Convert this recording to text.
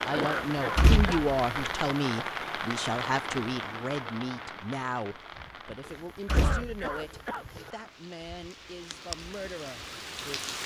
I don't know who you are who tell me we shall have to eat red meat now. But if it will interest you to know it, that man is the murderer.